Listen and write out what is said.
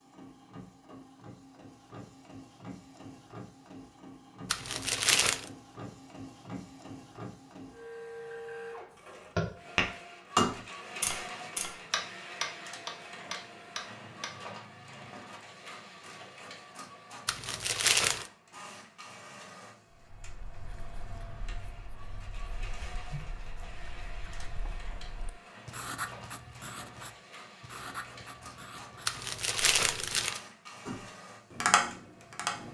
(no speech)